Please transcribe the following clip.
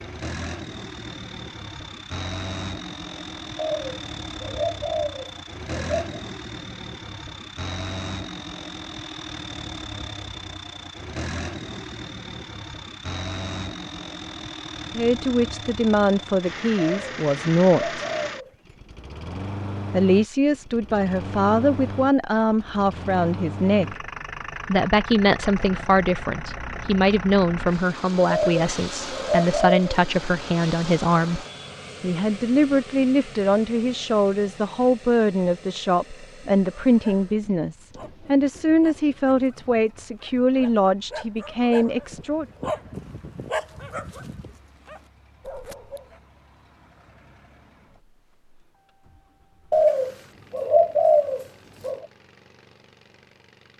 To which the demand for the keys was naught. Alicia stood by her father with one arm half round his neck. That Becky meant something far different. He might have known from her humble acquiescence and the sudden touch of her hand on his arm. He had deliberately lifted onto his shoulders the whole burden of the shop and the printing business, and as soon as he felt its weight securely lodged, he became extraordinary.